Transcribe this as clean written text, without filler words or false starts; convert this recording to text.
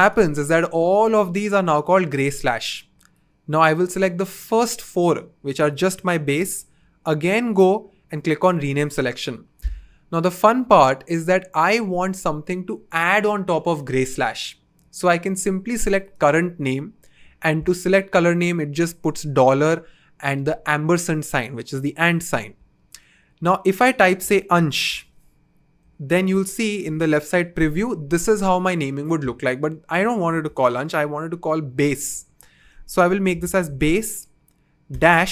happens is that all of these are now called gray slash. Now I will select the first 4, which are just my base. Again, go and click on rename selection. Now the fun part is that I want something to add on top of gray slash. So I can simply select current name, and to select color name, it just puts $ and the ampersand sign, which is the and sign. Now if I type say Ansh, then you'll see in the left side preview, this is how my naming would look like. But I don't want it to call Ansh, I wanted to call base. So I will make this as base dash